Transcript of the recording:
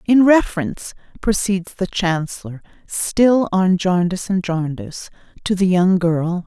In reference, proceeds the Chancellor, still on Jarndyce and Jarndyce, to the young girl